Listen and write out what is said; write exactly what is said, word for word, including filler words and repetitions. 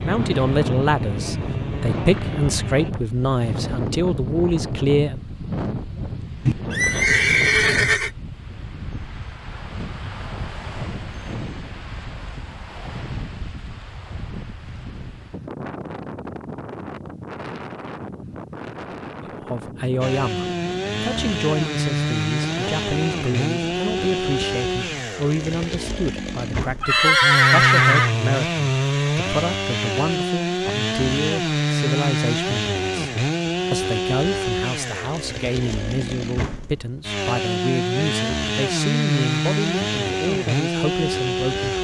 Mounted on little ladders, they pick and scrape with knives until the wall is clear. Of Aoyama. Touching joints of these, the Japanese believe cannot be appreciated or even understood by the practical, rush-ahead American, the product of the wonderful but material civilization days. As they go from house to house gaining a miserable pittance by their weird music, they seem the embodiment of all that is hopeless and broken.